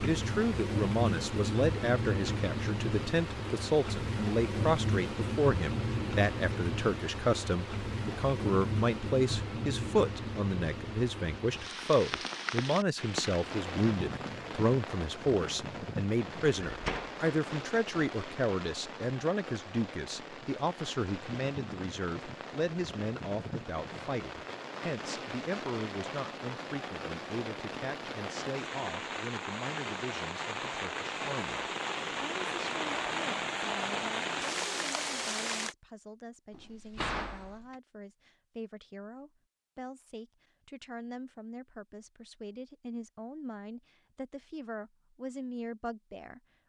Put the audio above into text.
It is true that Romanus was led after his capture to the tent of the Sultan and lay prostrate before him, that after the Turkish custom, the conqueror might place his foot on the neck of his vanquished foe. Romanus himself was wounded, thrown from his horse, and made prisoner. Either from treachery or cowardice, Andronicus Ducas, the officer who commanded the reserve, led his men off without fighting. Hence, the emperor was not infrequently able to catch and slay off one of the minor divisions of the Turkish army. Puzzled us by choosing Sir Galahad for his favorite hero. Bel's sake, to turn them from their purpose, persuaded in his own mind that the fever was a mere bugbear,